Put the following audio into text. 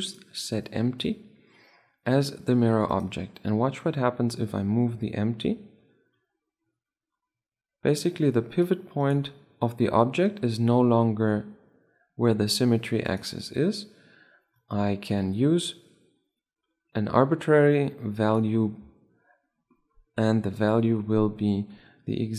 set empty as the mirror object, and watch what happens if I move the empty. Basically, the pivot point of the object is no longer where the symmetry axis is. I can use an arbitrary value, and the value will be the exact